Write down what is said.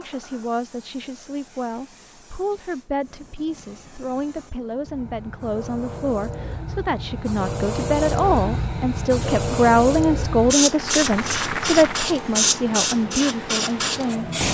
anxious he was that she should sleep well, pulled her bed to pieces, throwing the pillows and bedclothes on the floor, so that she could not go to bed at all, and still kept growling and scolding at the servants, so that Kate might see how unbeautiful a thing